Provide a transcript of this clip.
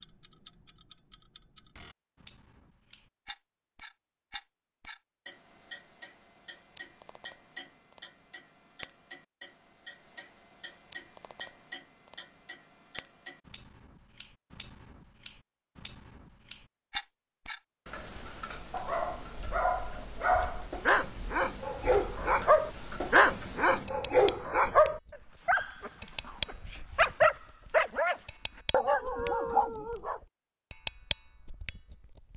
(no speech)